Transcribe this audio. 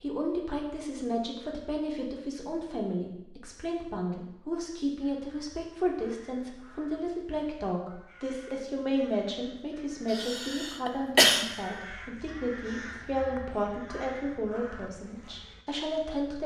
He only practices magic for the benefit of his own family, explained Bungle, who was keeping at a respectful distance from the little black dog. This, as you may imagine, made his majesty rather undignified, and dignity is very important to every royal personage. I shall attend to the